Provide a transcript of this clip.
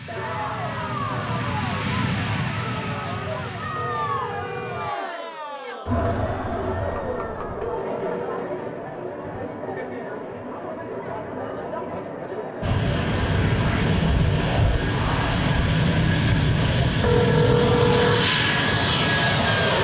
(no speech)